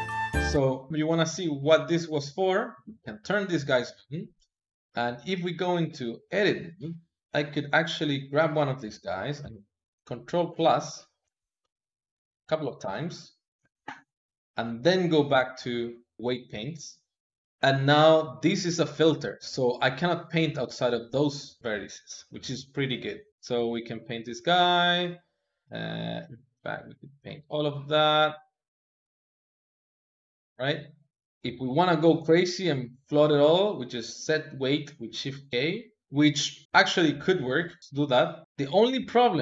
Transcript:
So you want to see what this was for, you can turn these guys on. And if we go into editing, I could actually grab one of these guys and Control+ a couple of times, and then go back to weight paints. And now this is a filter, so I cannot paint outside of those vertices, which is pretty good. So we can paint this guy. In fact, we could paint all of that, right? If we want to go crazy and float it all, we just set weight with Shift K, which actually could work. Let's do that. The only problem